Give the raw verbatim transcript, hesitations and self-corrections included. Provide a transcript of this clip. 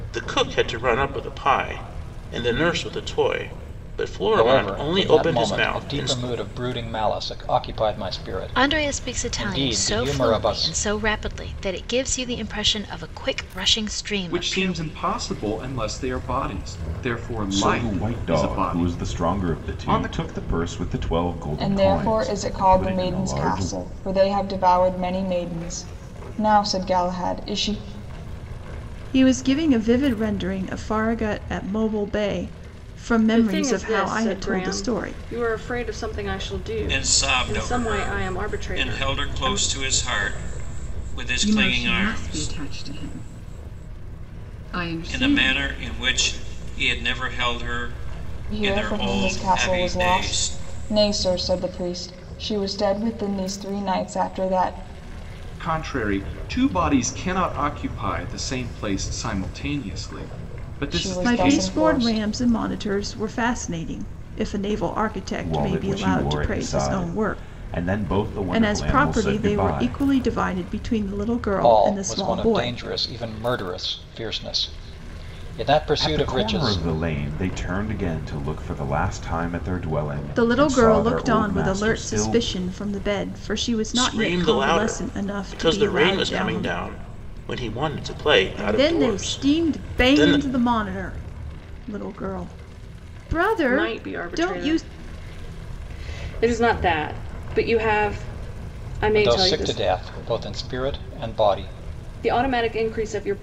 The cook had to run up with a pie, and the nurse with a toy, but Florimond However, only opened moment, his mouth. A deeper mood of brooding malice occupied my spirit. Andrea speaks Italian Indeed, so fluently and so rapidly that it gives you the impression of a quick, rushing stream. Which seems impossible unless they are bodies. Therefore, so life the white dog, is a body. Who was the stronger of the two, On the took the purse with the twelve golden and coins. And therefore is it called the Maiden's Castle, for they have devoured many maidens. Now, said Galahad, is she... He was giving a vivid rendering of Farragut at Mobile Bay, from memories of how this, I had told Graham, the story. You are afraid of something I shall do. And sobbed In over some way I am arbitrator. And held her close to his heart with his you clinging know she arms. Must be attached to him. I understand. In a manner in which he had never held her in their old Abbey days. Lost? Nay, sir, said the priest. She was dead within these three nights after that. Contrary, two bodies cannot occupy the same place simultaneously. But this is My baseboard ramps and monitors were fascinating, if a naval architect may be allowed to praise his own work. And then both the and as property they were equally divided between the little girl All and the small boy. All was one of dangerous, even murderous, fierceness. In that pursuit of riches... At the corner of the lane, they turned again to look for the last time at their dwelling. The little girl looked on with alert suspicion from the bed, for she was not yet convalescent enough to be allowed down. Because the rain was coming down when he wanted to play out of doors. Then they steamed bang into the monitor. Little girl. Brother, might be arbitrator. Don't use... It is not that, but you have... I may tell you this. Though sick to death, both in spirit and body. The automatic increase of your